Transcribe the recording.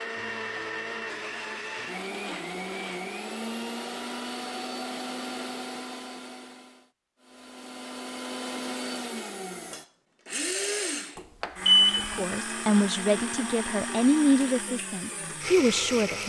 And was ready to give her any needed assistance. He was sure that